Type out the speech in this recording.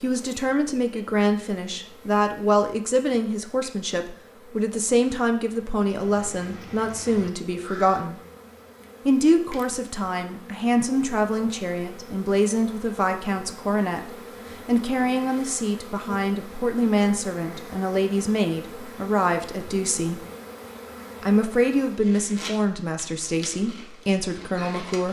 He was determined to make a grand finish that, while exhibiting his horsemanship, would at the same time give the pony a lesson not soon to be forgotten. In due course of time, a handsome travelling chariot, emblazoned with a viscount's coronet, and carrying on the seat behind a portly manservant and a lady's maid, arrived at Ducie. "I'm afraid you have been misinformed, Master Stacy," answered Colonel McClure.